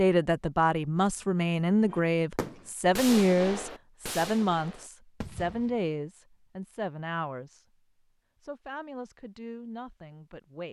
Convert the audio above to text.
stated that the body must remain in the grave 7 years, 7 months, 7 days, and 7 hours. So Famulus could do nothing but wait.